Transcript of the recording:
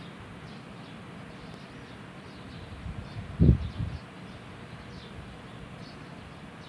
(no speech)